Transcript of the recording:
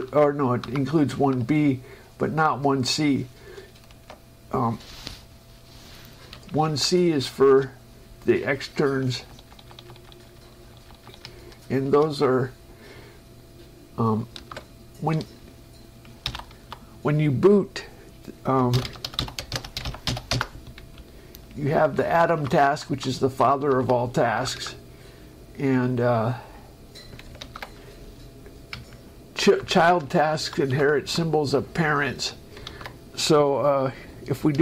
or no, it includes 1B, but not 1C. 1C is for the externs, and those are when you boot, you have the Atom task, which is the father of all tasks, and child tasks inherit symbols of parents. So if we do